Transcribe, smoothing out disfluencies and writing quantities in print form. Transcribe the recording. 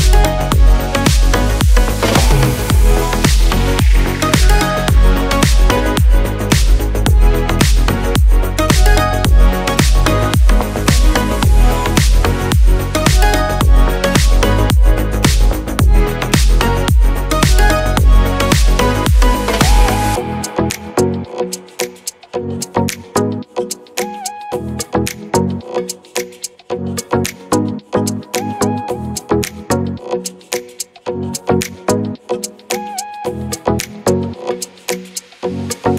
(no speech)